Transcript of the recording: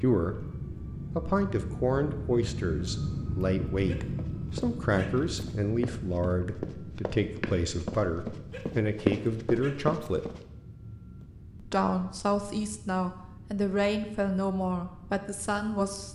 Pure, a pint of corned oysters, lightweight, some crackers and leaf lard to take the place of butter, and a cake of bitter chocolate. Dawn southeast now, and the rain fell no more, but the sun was